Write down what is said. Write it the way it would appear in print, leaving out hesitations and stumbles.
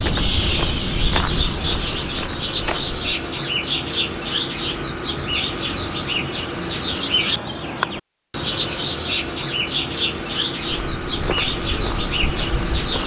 (no speech)